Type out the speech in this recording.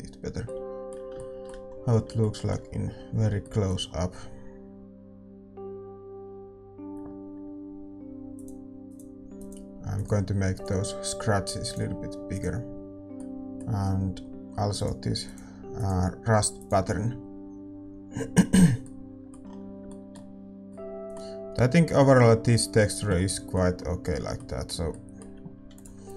bit better how it looks like in very close up. I'm going to make those scratches a little bit bigger, and also this rust pattern. I think overall this texture is quite okay like that, so